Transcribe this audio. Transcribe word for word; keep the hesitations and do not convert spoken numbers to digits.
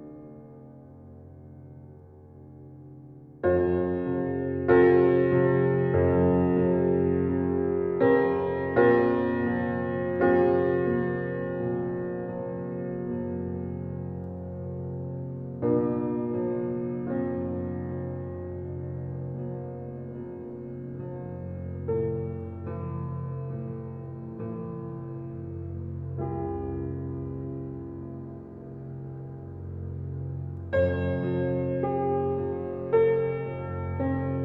(no speech)